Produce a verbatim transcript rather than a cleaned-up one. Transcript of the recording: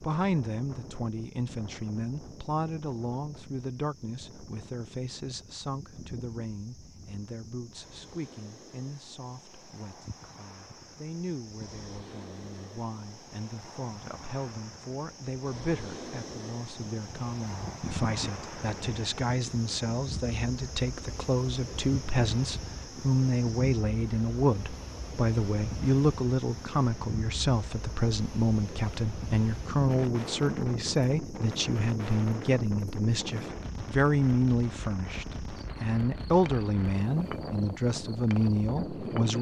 Behind them the twenty infantrymen plodded along through the darkness with their faces sunk to the rain and their boots squeaking in the soft, wet clay. They knew where they were going and why, and the thought upheld them, for they were bitter at the loss of their comrade. Suffice it that to disguise themselves they had to take the clothes of two peasants whom they waylaid in a wood. By the way, you look a little comical yourself at the present moment, Captain, and your colonel would certainly say that you had been getting into mischief. Very meanly furnished. An elderly man, in the dress of a menial, was